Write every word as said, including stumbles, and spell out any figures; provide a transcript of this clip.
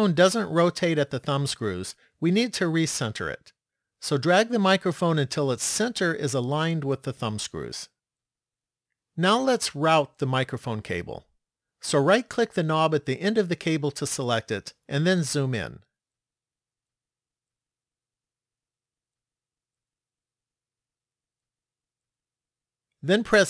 doesn't rotate at the thumb screws, we need to recenter it. So drag the microphone until its center is aligned with the thumb screws. Now let's route the microphone cable. So right-click the knob at the end of the cable to select it, and then zoom in. Then press